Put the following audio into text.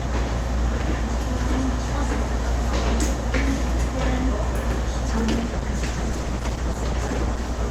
(no speech)